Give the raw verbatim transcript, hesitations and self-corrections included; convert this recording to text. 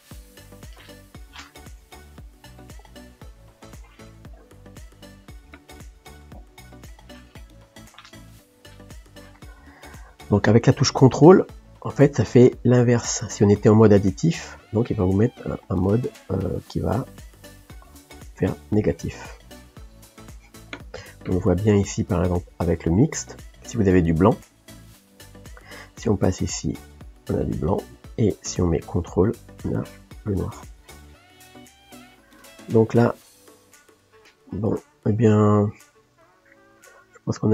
Donc avec la touche contrôle, en fait, ça fait l'inverse. Si on était en mode additif, donc il va vous mettre un, un mode euh, qui va faire négatif. On voit bien ici, par exemple, avec le mixte, si vous avez du blanc, si on passe ici, on a du blanc, et si on met contrôle, on a le noir. Donc là, bon, eh bien, je pense qu'on a